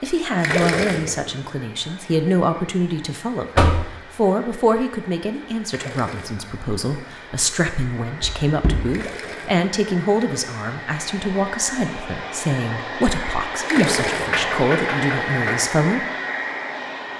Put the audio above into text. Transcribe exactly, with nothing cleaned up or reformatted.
If he had, however, any such inclinations, he had no opportunity to follow them, for before he could make any answer to Robinson's proposal, a strapping wench came up to Booth, and taking hold of his arm, asked him to walk aside with her, saying, "What a pox, are you such a fresh coal that you do not know this fellow?"